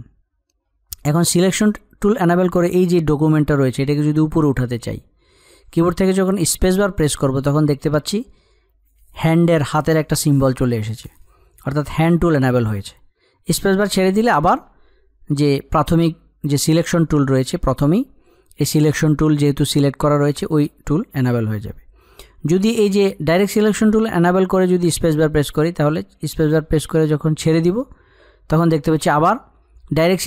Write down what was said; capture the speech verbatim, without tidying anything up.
এখন selection tool enable করে এই যে ডকুমেন্টটা রয়েছে এটাকে যদি উপরে উঠাতে চাই, কিবোর্ড থেকে যখন স্পেস বার প্রেস করব তখন দেখতে পাচ্ছি হ্যান্ডের হাতের একটা সিম্বল চলে এসেছে, অর্থাৎ হ্যান্ড টুল এনাবেল হয়েছে। স্পেস বার ছেড়ে দিলে আবার যে প্রাথমিক যে সিলেকশন টুল রয়েছে প্রথমেই এই সিলেকশন টুল যেহেতু সিলেক্ট করা রয়েছে ওই টুল এনাবেল হয়ে যাবে। যদি এই যে ডাইরেক্ট সিলেকশন টুল এনাবেল করে যদি স্পেস বার প্রেস করি তাহলে স্পেস বার প্রেস করে যখন ছেড়ে দিব তখন দেখতে পাচ্ছি আবার ডাইরেক্ট